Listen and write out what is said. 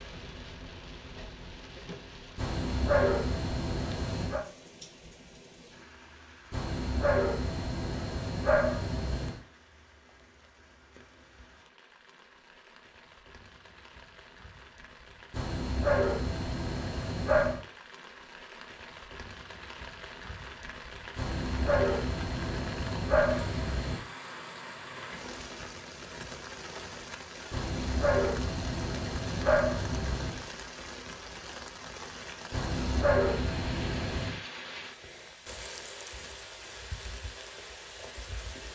(no speech)